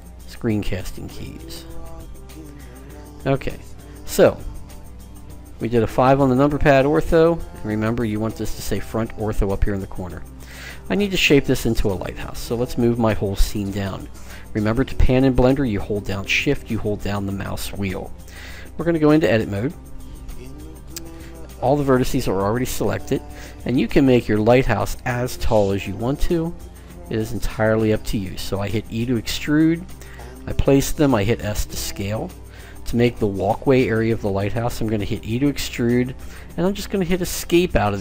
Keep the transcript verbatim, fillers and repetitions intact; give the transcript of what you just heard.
screencasting keys. Okay, so we did a five on the number pad ortho, and remember you want this to say front ortho up here in the corner. I need to shape this into a lighthouse, so let's move my whole scene down. Remember to pan in Blender, you hold down shift, you hold down the mouse wheel. We're going to go into edit mode. All the vertices are already selected, and you can make your lighthouse as tall as you want to. It is entirely up to you. So I hit E to extrude, I place them, I hit S to scale. To make the walkway area of the lighthouse, I'm going to hit E to extrude, and I'm just going to hit escape out of